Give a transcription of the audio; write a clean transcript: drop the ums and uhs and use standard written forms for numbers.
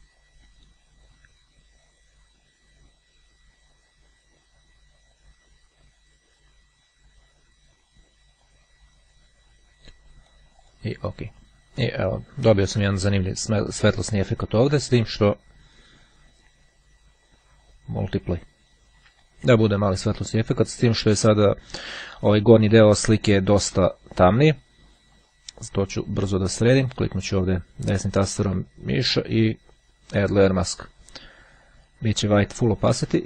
I ok. I evo, dobio sam jedan zanimljiv svetlosni efekt ovdje, s tim što multiply. Da bude mali svetlosni efekt, s tim što je sada ovaj gornji deo slike dosta tamniji. To ću brzo da sredim, kliknut ću ovdje desnim tasterom miša i add layer mask. Biće white full opacity